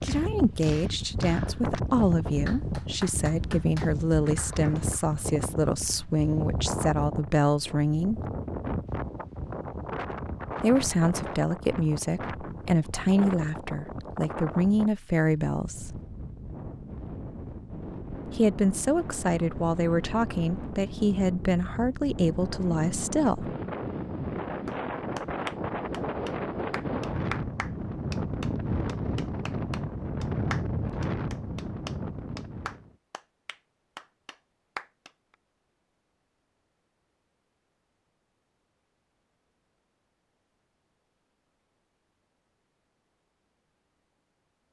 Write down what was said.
"Did I engage to dance with all of you?" she said, giving her lily stem the sauciest little swing which set all the bells ringing. They were sounds of delicate music and of tiny laughter, like the ringing of fairy bells. He had been so excited while they were talking that he had been hardly able to lie still.